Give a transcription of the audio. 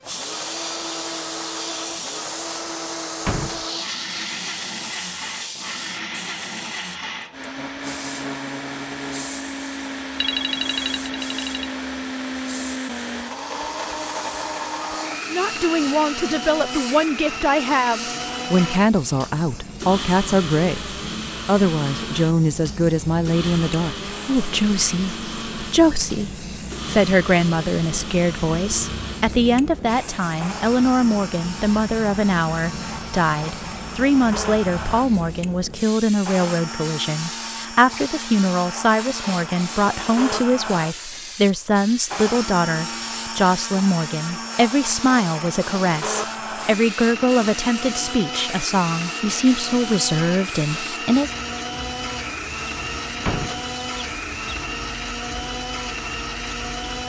Not doing wrong to develop the one gift I have. When candles are out, all cats are gray. Otherwise, Joan is as good as my lady in the dark. Oh, Josie, Josie, said her grandmother in a scared voice. At the end of that time, Eleanor Morgan, the mother of an hour, died. 3 months later, Paul Morgan was killed in a railroad collision. After the funeral, Cyrus Morgan brought home to his wife their son's little daughter, Jocelyn Morgan. Every smile was a caress, every gurgle of attempted speech a song. You seem so reserved and as...